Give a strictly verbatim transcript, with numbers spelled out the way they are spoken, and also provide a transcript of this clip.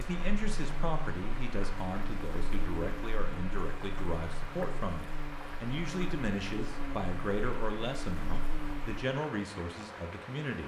If he injures his property, he does harm to those who directly or indirectly derive support from it, and usually diminishes, by a greater or less amount, the general resources of the community.